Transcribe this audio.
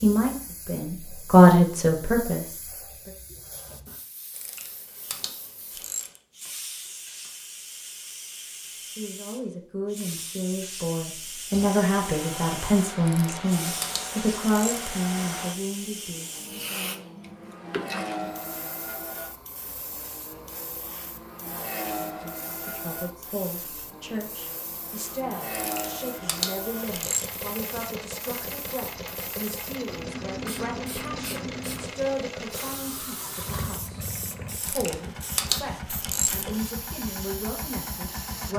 He might have been. God had so purposed. He was always a good and serious boy, and never happy without a pencil in his hand, with a cry of pain like a wounded beast. The troubled soul, church, distressed, shaking in every limb, while he felt the destructive breath, and his feelings were like a breath of passion, stirred a profound peace to the heart. Cold, fresh, and in his opinion were well connected.